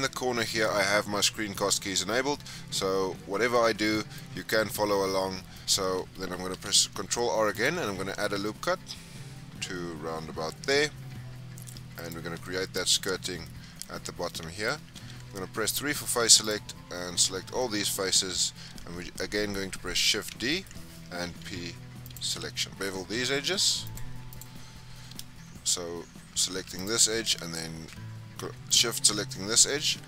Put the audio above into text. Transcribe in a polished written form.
In the corner here I have my screencast keys enabled, so whatever I do you can follow along. So then I'm going to press Ctrl R again and I'm going to add a loop cut to round about there, and we're going to create that skirting at the bottom here. I'm going to press 3 for face select and select all these faces, and we're again going to press Shift D and P selection. Bevel these edges, so selecting this edge and then Shift selecting this edge